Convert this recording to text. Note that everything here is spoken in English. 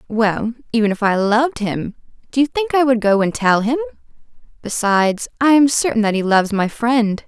Well, even if I loved him, do you think I would go and tell him? Besides, I am certain that he loves my friend.